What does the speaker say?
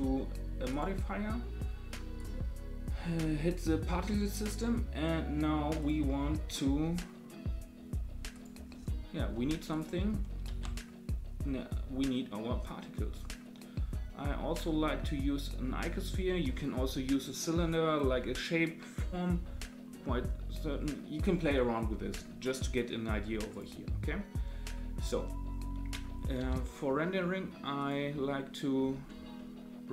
a modifier, hit the particle system, and now we want to, we need something. We need our particles. I also like to use an icosphere. You can also use a cylinder, like a shape form, quite certain. You can play around with this just to get an idea over here, okay? So for rendering, I like to